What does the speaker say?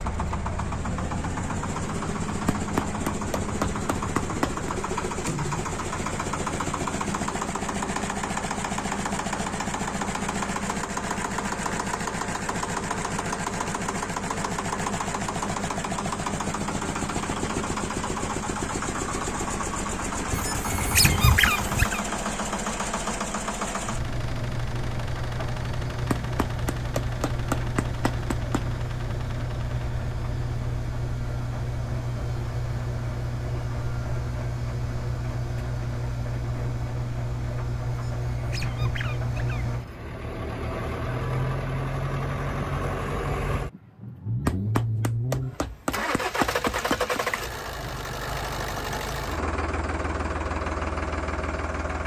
(no speech)